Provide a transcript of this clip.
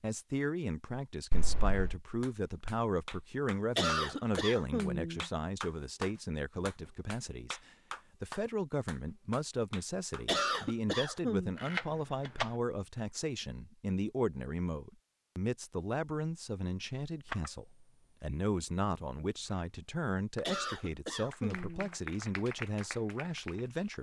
as theory and practice conspire to prove that the power of procuring revenue is unavailing when exercised over the states and their collective capacities, the federal government must of necessity be invested with an unqualified power of taxation in the ordinary mode. Amidst the labyrinths of an enchanted castle, and knows not on which side to turn to extricate itself from the perplexities into which it has so rashly adventured.